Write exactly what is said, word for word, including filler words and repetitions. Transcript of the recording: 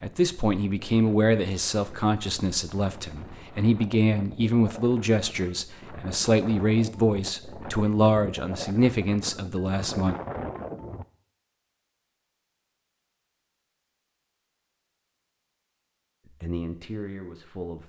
At this point he became aware that his self-consciousness had left him, and he began, even with little gestures and a slightly raised voice, to enlarge on the significance of the last month. And the interior was full of